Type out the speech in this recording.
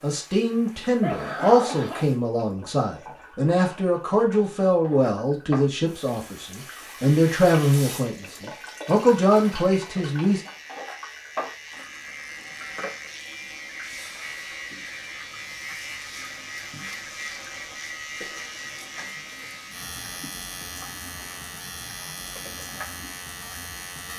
A steam tender also came alongside, and after a cordial farewell to the ship's officers and their traveling acquaintances, Uncle John placed his niece